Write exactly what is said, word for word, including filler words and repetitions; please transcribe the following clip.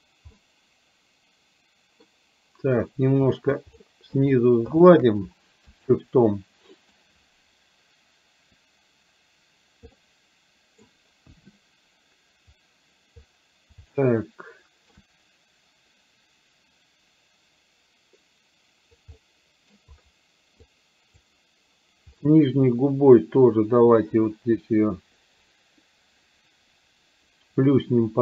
Так, немножко снизу сгладим шрифтом. Так. Нижней губой тоже давайте вот здесь ее плюснем.